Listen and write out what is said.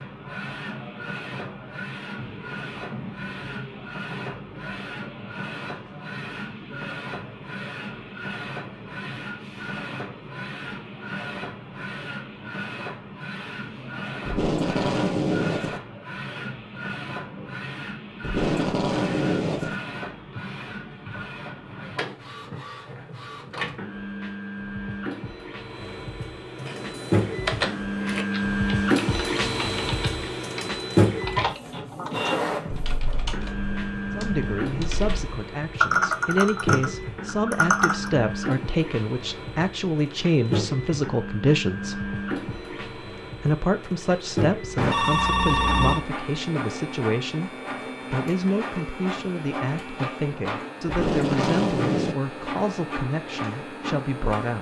His subsequent actions. In any case, some active steps are taken which actually change some physical conditions. And apart from such steps and the consequent modification of the situation, there is no completion of the act of thinking, so that their resemblance or causal connection shall be brought out.